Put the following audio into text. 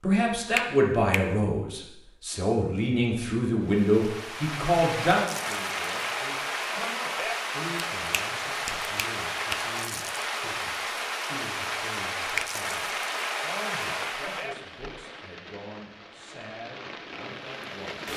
Perhaps that would buy a rose. So, leaning through the window, he called down to the